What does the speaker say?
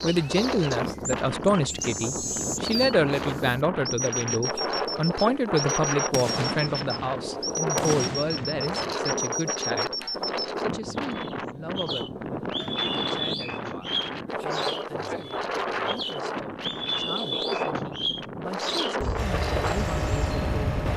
With a gentleness that astonished Kitty, she led her little granddaughter to the window and pointed to the public walk in front of the house. In the whole world there is such a good child, such a sweet, lovable child as you are. Interesting, charming, but she is